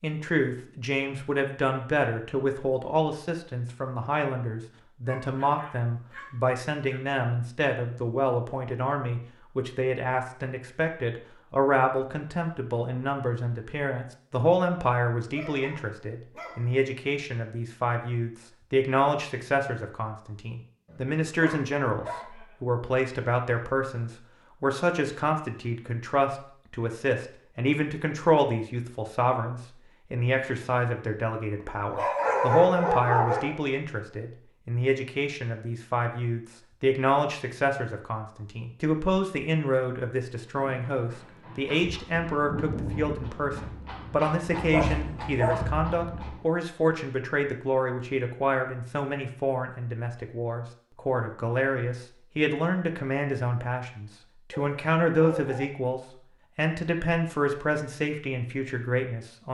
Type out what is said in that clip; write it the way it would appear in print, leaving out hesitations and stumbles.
In truth, James would have done better to withhold all assistance from the Highlanders than to mock them by sending them, instead of the well-appointed army which they had asked and expected, a rabble contemptible in numbers and appearance. The whole empire was deeply interested in the education of these 5 youths, the acknowledged successors of Constantine. The ministers and generals who were placed about their persons were such as Constantine could trust to assist and even to control these youthful sovereigns in the exercise of their delegated power. The whole empire was deeply interested in the education of these 5 youths, the acknowledged successors of Constantine. To oppose the inroad of this destroying host, the aged emperor took the field in person, but on this occasion either his conduct or his fortune betrayed the glory which he had acquired in so many foreign and domestic wars. At the court of Galerius, he had learned to command his own passions, to encounter those of his equals, and to depend for his present safety and future greatness on